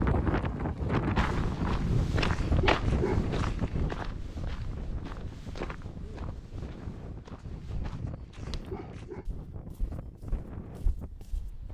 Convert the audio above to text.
(no speech)